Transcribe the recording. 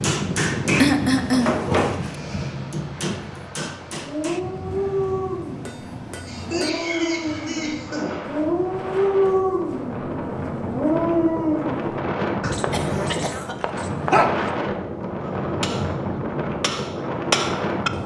(no speech)